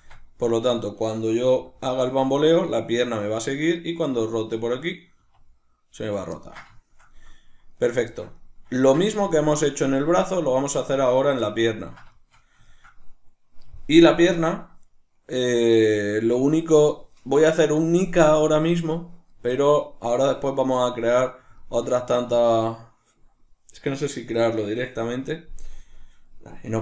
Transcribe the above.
Por lo tanto, cuando yo haga el bamboleo, la pierna me va a seguir y cuando rote por aquí, se me va a rotar. Perfecto. Lo mismo que hemos hecho en el brazo, lo vamos a hacer ahora en la pierna. Y la pierna, lo único, voy a hacer un Nika ahora mismo, pero ahora después vamos a crear otras tantas... Es que no sé si crearlo directamente.